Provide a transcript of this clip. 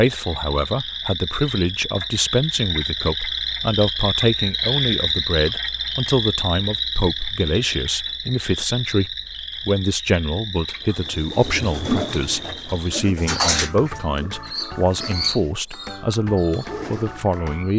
faithful, however, had the privilege of dispensing with the cup and of partaking only of the bread until the time of Pope Gelasius in the 5th century, when this general but hitherto optional practice of receiving under both kinds was enforced as a law for the following reason.